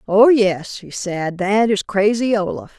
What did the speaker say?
"Oh, yes," he said, "that is Crazy Olaf.